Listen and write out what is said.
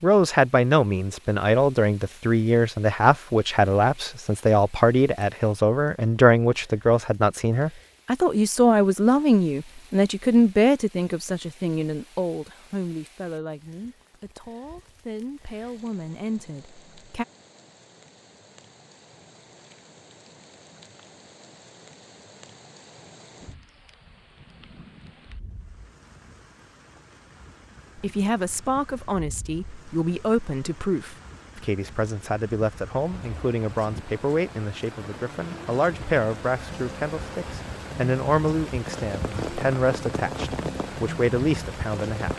Rose had by no means been idle during the 3 years and a half which had elapsed since they all partied at Hillsover, and during which the girls had not seen her. I thought you saw I was loving you, and that you couldn't bear to think of such a thing in an old, homely fellow like me. A tall, thin, pale woman entered. If you have a spark of honesty, you'll be open to proof. Katie's presents had to be left at home, including a bronze paperweight in the shape of a griffin, a large pair of brass screw candlesticks, and an ormolu inkstand with a pen rest attached, which weighed at least 1.5 pounds.